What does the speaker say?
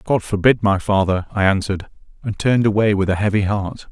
"God forbid, my father," I answered, and turned away with a heavy heart.